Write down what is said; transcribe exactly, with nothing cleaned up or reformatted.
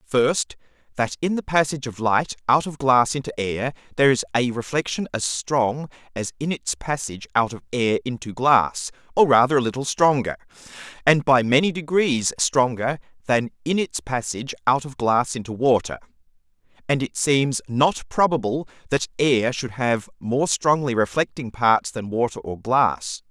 First, that in the passage of light out of glass into air, there is a reflection as strong as in its passage out of air into glass, or rather a little stronger, and by many degrees stronger than in its passage out of glass into water. And it seems not probable that air should have more strongly reflecting parts than water or glass.